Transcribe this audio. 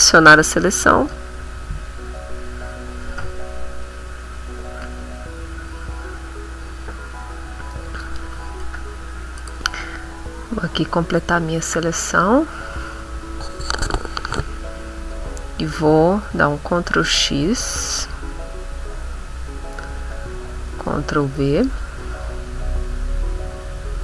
Adicionar a seleção. Vou aqui completar a minha seleção. E vou dar um Ctrl X, Ctrl V.